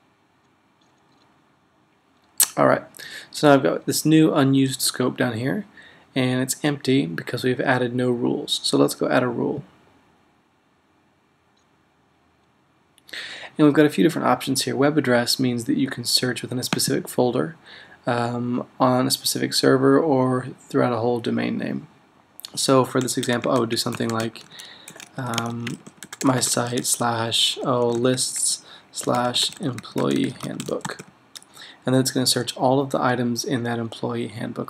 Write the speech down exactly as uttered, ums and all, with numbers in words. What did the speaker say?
Alright, so now I've got this new unused scope down here, and it's empty because we've added no rules. So let's go add a rule. And we've got a few different options here. Web address means that you can search within a specific folder, um, on a specific server, or throughout a whole domain name. So for this example, I would do something like um, my site slash oh lists slash employee handbook. And then it's going to search all of the items in that employee handbook